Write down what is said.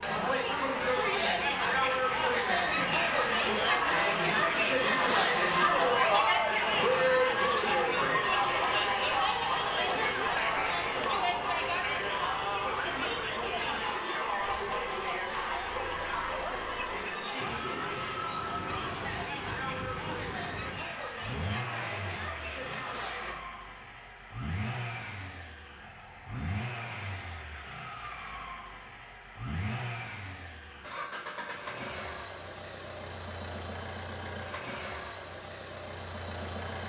(no speech)